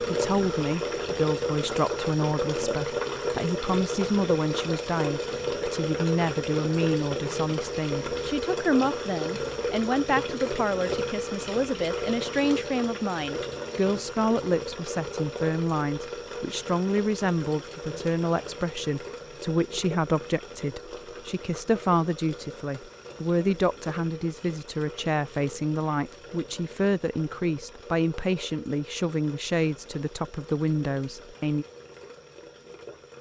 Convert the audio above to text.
He told me," the girl's voice dropped to an awed whisper, "that he promised his mother when she was dying that he would never do a mean or dishonest thing." She took her muff then, and went back to the parlour to kiss Miss Elizabeth in a strange frame of mind. The girl's scarlet lips were set in firm lines which strongly resembled the paternal expression to which she had objected. She kissed her father dutifully. The worthy doctor handed his visitor a chair facing the light, which he further increased by impatiently shoving the shades to the top of the windows.